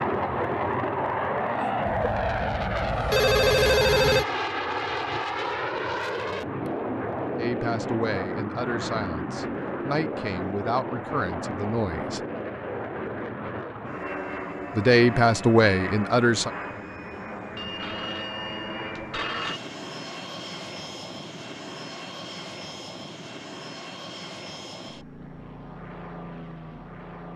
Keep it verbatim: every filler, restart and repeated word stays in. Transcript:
Day passed away in utter silence. Night came without recurrence of the noise. The day passed away in utter silence.